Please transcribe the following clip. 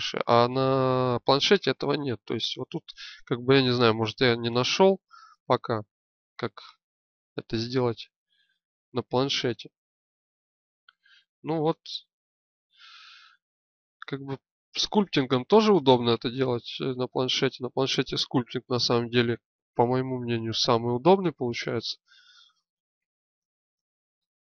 А на планшете этого нет. То есть вот тут, как бы, я не знаю, может, я не нашел пока, как это сделать на планшете. Ну вот, как бы скульптингом тоже удобно это делать на планшете. На планшете скульптинг на самом деле, по моему мнению, самый удобный получается.